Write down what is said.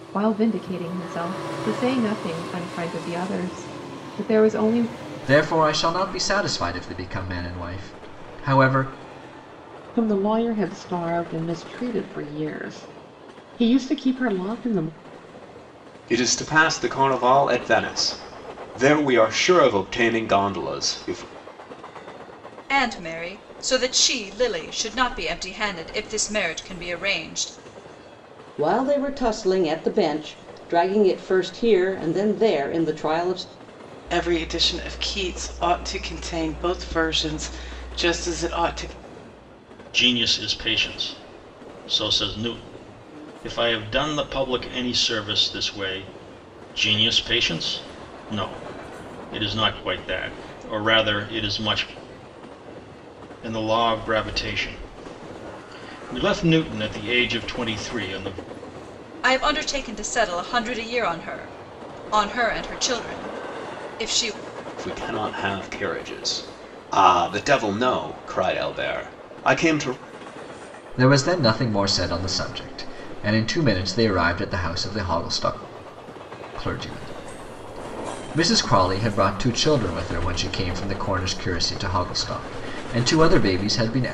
while vindicating himself, to say nothing unfriend of the others. But there was only... Therefore I shall not be satisfied if they become man and wife. However, whom the lawyer had starved and mistreated for years. He used to keep her locked in the... It is to pass the Carnival at Venice. There we are sure of obtaining gondolas, if... And Mary, so that she, Lily, should not be empty-handed if this marriage can be arranged. While they were tussling at the bench, dragging it first here and then there in the trial of... Every edition of Keats ought to contain both versions, just as it ought to... Genius is patience. So says Newton. If I have done the public any service this way, genius patience? No, it is not quite that. Or rather, it is much... in the law of gravitation. We left Newton at the age of 23 on the... I have undertaken to settle 100 a year on her and her children. If we cannot have carriages. Ah, the devil no, cried Albert. I came to... There was then nothing more said on the subject, and in 2 minutes they arrived at the house of the Hogglestock clergyman. Mrs. Crawley had brought 2 children with her when she came from the Cornish curacy to Hogglestock, and 2 other babies had been